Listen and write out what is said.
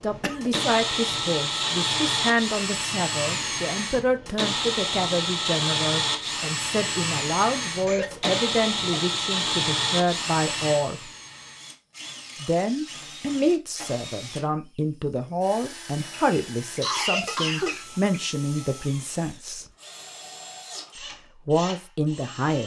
Stopping beside his horse, with his hand on the saddle, the emperor turned to the cavalry general and said in a loud voice, evidently wishing to be heard by all. Then a maidservant ran into the hall and hurriedly said something mentioning the princess was in the highest